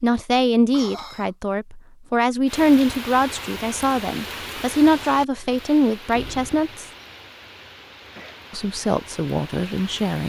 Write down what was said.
"Not they, indeed," cried Thorpe, "for as we turned into Broad Street I saw them. Does he not drive a phaeton with bright chestnuts?" "Some seltzer water and sherry."